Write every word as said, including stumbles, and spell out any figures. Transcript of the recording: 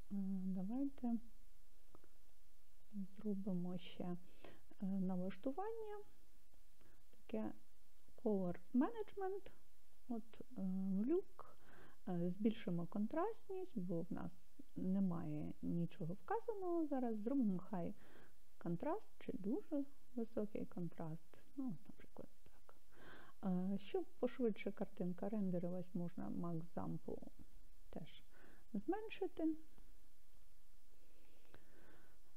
Давайте зробимо ще налаштування, таке Color Management, от Look, збільшимо контрастність, бо в нас немає нічого вказаного зараз, зробимо хай контраст чи дуже високий контраст, ну, наприклад, так. Щоб пошвидше картинка рендерилась, можна Max Sample теж зменшити.